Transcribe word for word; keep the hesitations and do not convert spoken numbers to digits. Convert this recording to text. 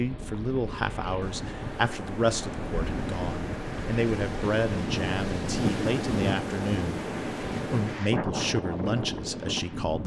for little half hours after the rest of the court had gone, and they would have bread and jam and tea late in the afternoon, or maple sugar lunches, as she called them.